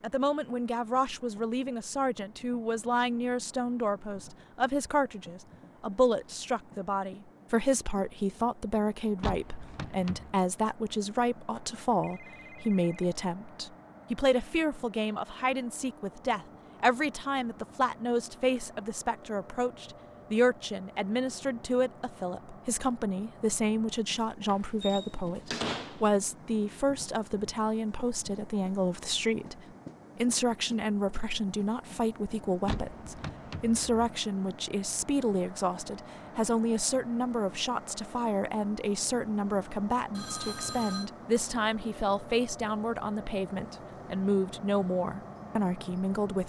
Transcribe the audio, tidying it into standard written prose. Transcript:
at the moment when Gavroche was relieving a sergeant who was lying near a stone doorpost of his cartridges, a bullet struck the body. For his part, he thought the barricade ripe, and as that which is ripe ought to fall, he made the attempt. He played a fearful game of hide-and-seek with death. Every time that the flat-nosed face of the spectre approached, the urchin administered to it a fillip. His company, the same which had shot Jean Prouvaire the poet, was the first of the battalion posted at the angle of the street. Insurrection and repression do not fight with equal weapons. Insurrection, which is speedily exhausted, has only a certain number of shots to fire and a certain number of combatants to expend. This time he fell face downward on the pavement and moved no more. Anarchy mingled with